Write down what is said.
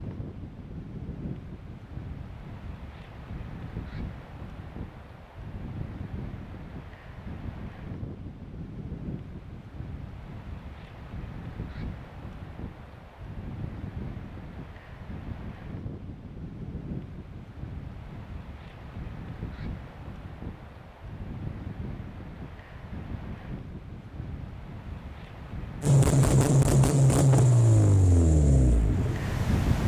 (no speech)